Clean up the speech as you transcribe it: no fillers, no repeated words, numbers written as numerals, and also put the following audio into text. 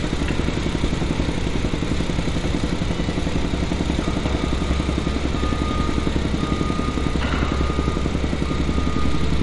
(no speech)